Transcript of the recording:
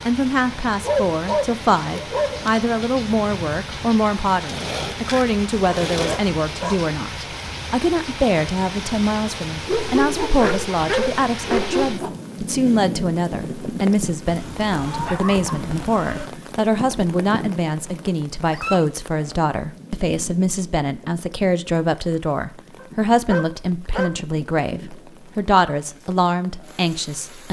and from 4:30 till 5, either a little more work or more pottery, according to whether there was any work to do or not. I could not bear to have it 10 miles from me, and as for Purvis Lodge, the attics are dreadful. It soon led to another, and Mrs. Bennet found, with amazement and horror, that her husband would not advance a guinea to buy clothes for his daughter. The face of Mrs. Bennet as the carriage drove up to the door. Her husband looked impenetrably grave. Her daughters, alarmed, anxious,